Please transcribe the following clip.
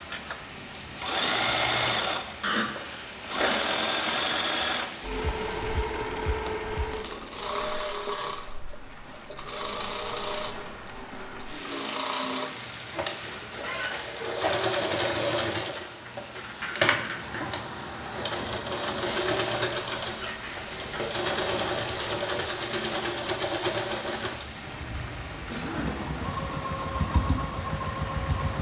(no speech)